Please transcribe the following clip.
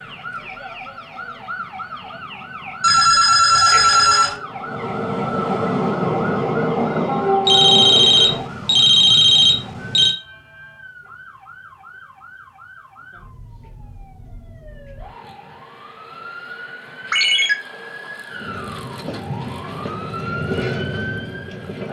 (no speech)